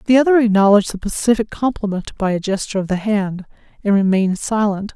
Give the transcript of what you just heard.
The other acknowledged the pacific compliment by a gesture of the hand, and remained silent,